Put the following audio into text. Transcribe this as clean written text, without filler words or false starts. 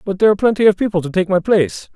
But there are plenty of people to take my place.